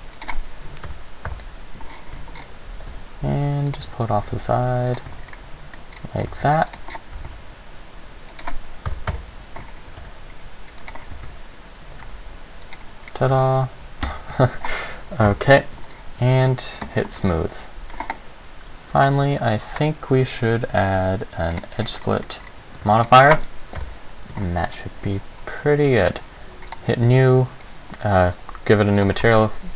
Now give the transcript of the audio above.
And just pull it off to the side, like that. Ta-da! Okay, and hit smooth. Finally, I think we should add an edge split modifier, and that should be pretty good. Hit new, give it a new material